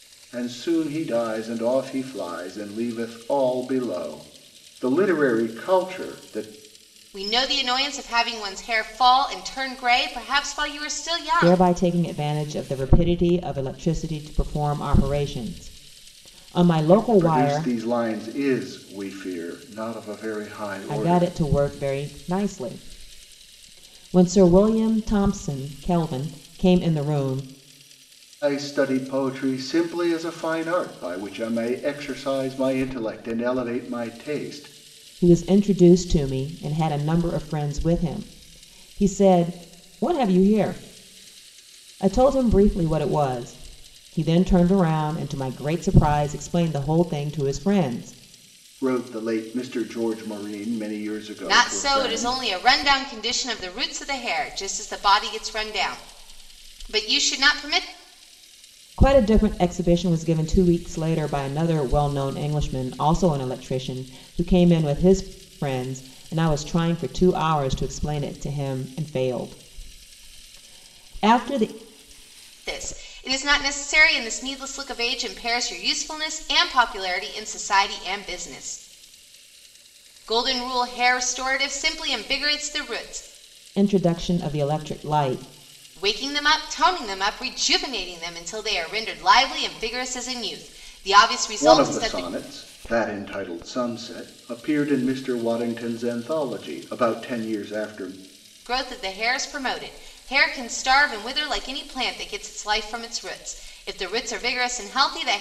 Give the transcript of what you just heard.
And soon he dies, and off he flies, and leaveth all below. The literary culture that... We know the annoyance of having one's hair fall and turn gray, perhaps while you are still young. Thereby taking advantage of the rapidity of electricity to perform operations. On my local wire... these lines is, we fear, not of a very high order. I got it to work very nicely. When Sir William Thomson Kelvin came in the room... I studied poetry simply as a fine art by which I may exercise my intellect and elevate my taste. He was introduced to me and had a number of friends with him. He said, "What have you here?" I told him briefly what it was. He then turned around and to my great surprise explained the whole thing to his friends. Wrote the late Mr. George Maureen many years ago. Not so, it is only a rundown condition of the roots of the hair, just as the body gets run down. But you should not permit... Quite a different exhibition was given 2 weeks later by another well-known Englishman, also an electrician, who came in with his friends, and I was trying for 2 hours to explain it to him and failed. After it is not necessary, and this needless look of age impairs your usefulness and popularity in society and business. Golden Rule Hair Restorative simply invigorates the roots. Introduction of the electric light. Waking them up, toning them up, rejuvenating them until they are rendered lively and vigorous as in youth. The obvious result is that... One of the sonnets, that entitled Sunset, appeared in Mr. Waddington's anthology about 10 years after. Growth of the hair is promoted. Hair can starve and wither like any plant that gets its life from its roots. If the roots are vigorous and healthy, the